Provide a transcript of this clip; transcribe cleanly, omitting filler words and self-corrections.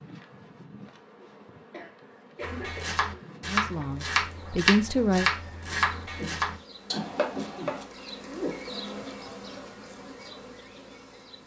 Islam begins to write.